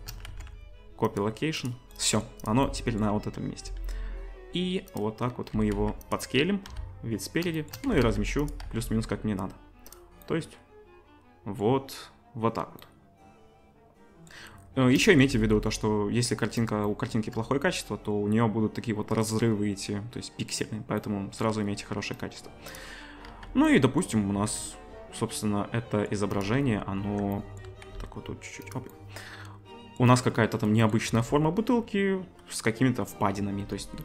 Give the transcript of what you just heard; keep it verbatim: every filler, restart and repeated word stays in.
Copy location. Все, оно теперь на вот этом месте. И вот так вот мы его подскейлим. Вид спереди. Ну и размещу плюс-минус как мне надо. То есть вот, вот так вот. Еще имейте в виду то, что если картинка, у картинки плохое качество, то у нее будут такие вот разрывы эти, то есть пиксельные, поэтому сразу имейте хорошее качество. Ну и, допустим, у нас, собственно, это изображение, оно... Так вот тут чуть-чуть... У нас какая-то там необычная форма бутылки с какими-то впадинами, то есть